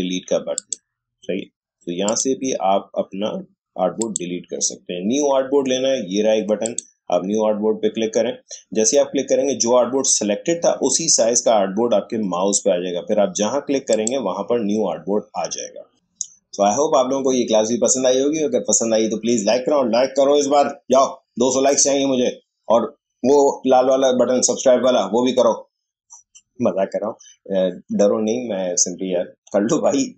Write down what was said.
Delete का button, सही। तो यहाँ से भी आप अपना आर्टबोर्ड डिलीट कर सकते हैं। न्यू आर्टबोर्ड लेना है, ये रहा एक बटन, आप न्यू आर्टबोर्ड पे क्लिक करें। जैसे आप क्लिक करेंगे जो आर्टबोर्ड सिलेक्टेड था उसी साइज का आर्टबोर्ड आपके माउस पे आ जाएगा, फिर आप जहां क्लिक करेंगे वहां पर न्यू आर्टबोर्ड आ जाएगा। तो आई होप आप लोगों को ये क्लास भी पसंद आई होगी। अगर पसंद आई तो प्लीज लाइक करो इस बार, जाओ 200 लाइक्स चाहिए मुझे, और वो लाल वाला बटन सब्सक्राइब वाला वो भी करो। मजाक कर रहा हूँ, डरो नहीं, मैं सिंपली यार कर लो भाई।